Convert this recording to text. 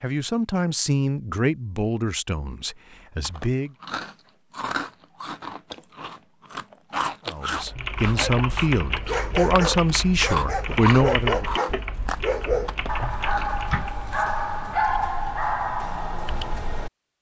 Have you sometimes seen great boulder stones as big in some field or on some seashore where no other...